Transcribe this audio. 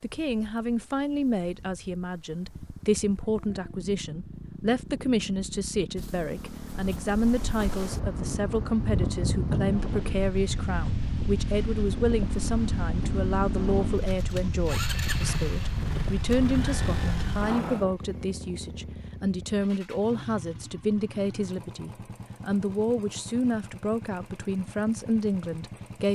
The king, having finally made, as he imagined, this important acquisition, left the commissioners to sit at Berwick and examine the titles of the several competitors who claimed the precarious crown, which Edward was willing for some time to allow the lawful heir to enjoy. The spirit returned into Scotland, highly provoked at this usage, and determined at all hazards to vindicate his liberty, and the war which soon after broke out between France and England gave